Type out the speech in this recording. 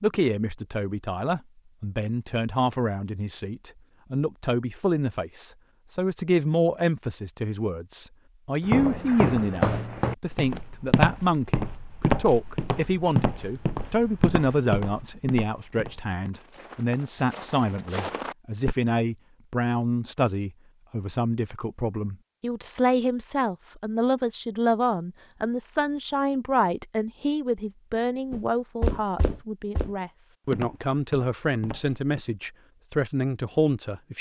"Look here, Mr. Toby Tyler," and Ben turned half round in his seat, and looked Toby full in the face, so as to give more emphasis to his words, "are you heathen enough to think that monkey could talk if he wanted to?" Toby put another doughnut in the outstretched hand, and then sat silently, as if in a brown study over some difficult problem. "He would slay himself, and the lovers should love on, and the sun shine bright, and he with his burning woeful heart would be at rest." Would not come till her friend sent a message threatening to haunt her if